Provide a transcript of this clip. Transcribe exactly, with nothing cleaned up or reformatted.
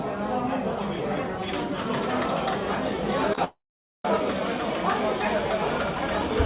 (no speech)